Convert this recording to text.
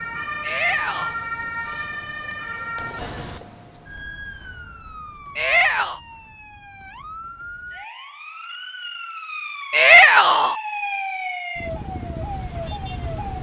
Ew!